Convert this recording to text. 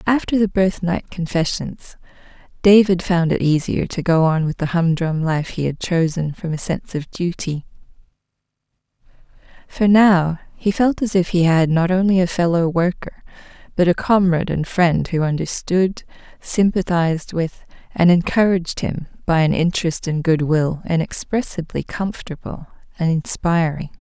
After the birthnight confessions, David found it easier to go on with the humdrum life he had chosen from a sense of duty. For now, he felt as if he had not only a fellow worker, but a comrade and friend who understood, sympathized with, and encouraged him by an interest and goodwill inexpressibly comfortable and inspiring.